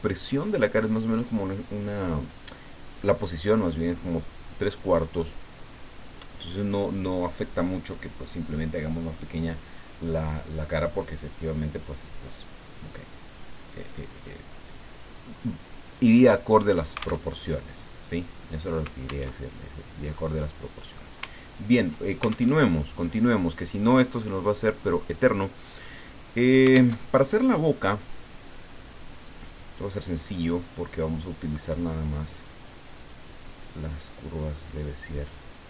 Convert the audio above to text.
presión de la cara es más o menos como la posición más bien como 3/4. Entonces no afecta mucho que pues simplemente hagamos más pequeña la cara, porque efectivamente pues esto es iría acorde a las proporciones, ¿sí? Eso es lo que quería decir, iría acorde a las proporciones. Bien, continuemos, que si no esto se nos va a hacer pero eterno. Para hacer la boca va a ser sencillo, porque vamos a utilizar nada más las curvas de Bézier